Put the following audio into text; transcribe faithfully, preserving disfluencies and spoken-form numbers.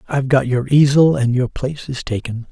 I've got your easel and your place is taken.